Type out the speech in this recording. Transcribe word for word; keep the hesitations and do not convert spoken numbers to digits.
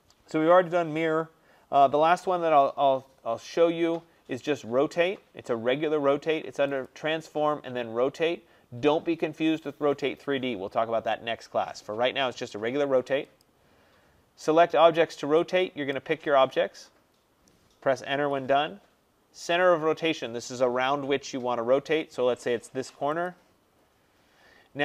So we've already done mirror. Uh, the last one that I'll, I'll, I'll show you is just rotate. It's a regular rotate. It's under transform and then rotate. Don't be confused with rotate three D. We'll talk about that next class. For right now, it's just a regular rotate. Select objects to rotate. You're going to pick your objects. Press enter when done. Center of rotation. This is around which you want to rotate. So let's say it's this corner.